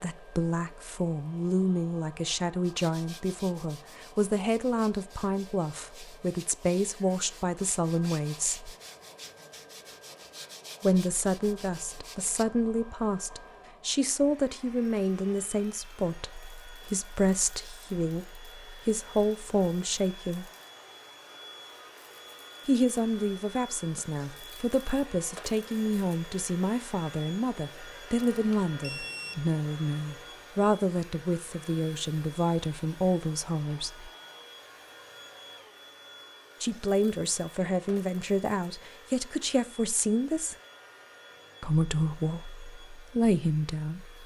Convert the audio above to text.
That black form, looming like a shadowy giant before her, was the headland of Pine Bluff, with its base washed by the sullen waves. When the sudden gust suddenly passed, she saw that he remained in the same spot, his breast heaving, his whole form shaking. He is on leave of absence now, for the purpose of taking me home to see my father and mother. They live in London. No, rather let the width of the ocean divide her from all those horrors. She blamed herself for having ventured out, yet could she have foreseen this? Commodore Waugh, lay him down.